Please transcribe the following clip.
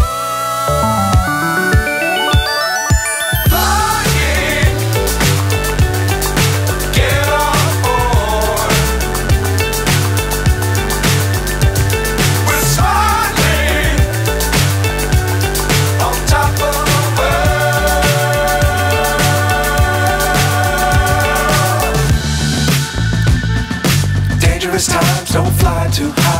Times don't fly too high.